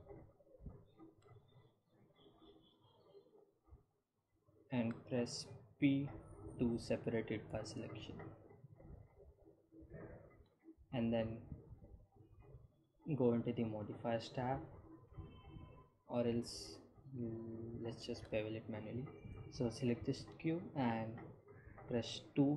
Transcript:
and press P to separate it by selection, and then go into the modifiers tab, or else let's just bevel it manually. So select this cube and press 2